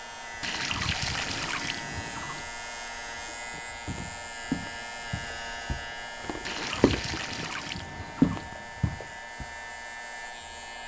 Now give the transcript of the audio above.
(no speech)